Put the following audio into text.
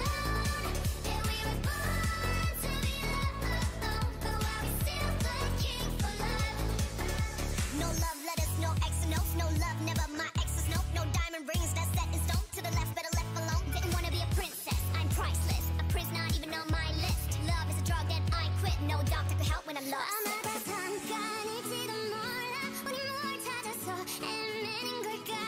(no speech)